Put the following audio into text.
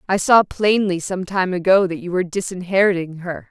I saw plainly some time ago that you were disinheriting her.